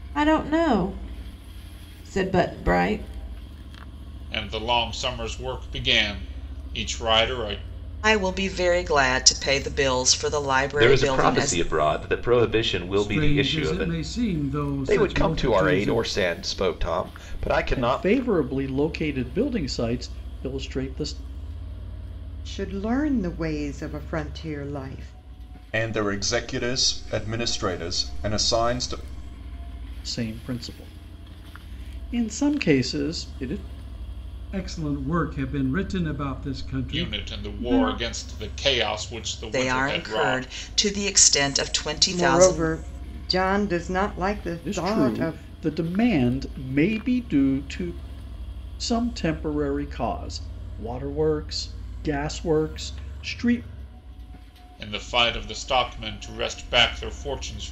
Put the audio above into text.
"I don't know," said Button-Bright. And the long summer's work began. Each rider I will be very glad to pay the bills for the library building. There is a prophecy abroad that prohibition will be the issue of it. They would come to our aid or send, spoke Tom, but I cannot. Favorably located building sites illustrate this. Should learn the ways of a frontier life. And their executors, administrators, and assigns to. Same principle. In some cases, it is. Excellent work have been written about this country. Unit in the war against the chaos which the winter had incurred to the extent of 20,000. Moreover, John does not like the thought of. The demand may be due to some temporary cause: waterworks, gasworks, street. In the fight of the stockmen to wrest back their fortunes